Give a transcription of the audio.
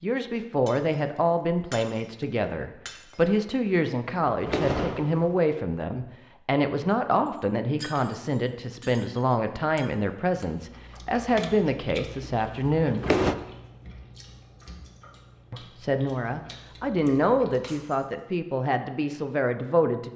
Years before they had all been playmates together, but his 2 years in college had taken him away from them, and it was not often that he condescended to spend as long a time in their presence as had been the case this afternoon. Said Nora, "I didn't know that you thought that people had to be so very devoted to